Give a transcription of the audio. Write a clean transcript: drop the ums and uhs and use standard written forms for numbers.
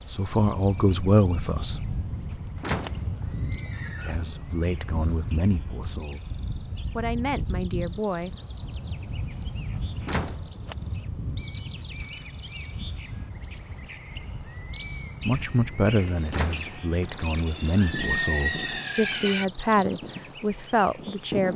So far all goes well with us. It has of late gone with many, poor soul. What I meant, my dear boy. Much, much better than it has of late gone with many, poor souls. Gypsy had patted with felt the chair